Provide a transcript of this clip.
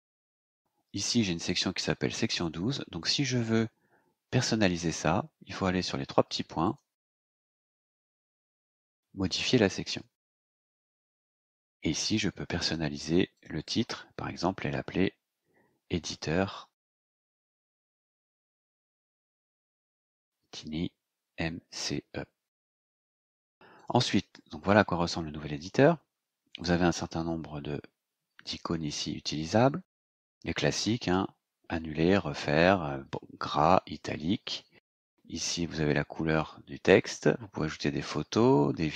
Ici, j'ai une section qui s'appelle section 12. Donc si je veux personnaliser ça, il faut aller sur les 3 petits points, modifier la section. Et ici, je peux personnaliser le titre, par exemple, et l'appeler éditeur TinyMCE. Ensuite, donc voilà à quoi ressemble le nouvel éditeur. Vous avez un certain nombre d'icônes ici utilisables. Les classiques, hein, annuler, refaire, gras, italique. Ici, vous avez la couleur du texte. Vous pouvez ajouter des photos, des